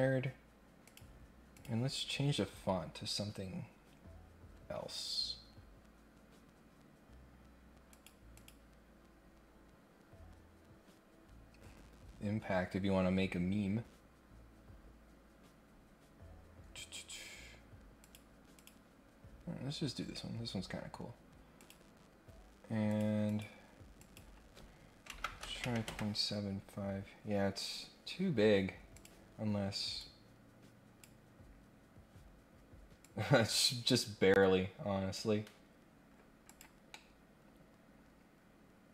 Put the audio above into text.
And let's change the font to something else. Impact if you want to make a meme. Let's just do this one. This one's kind of cool. And try 0.75. Yeah, it's too big. Unless it's just barely, honestly.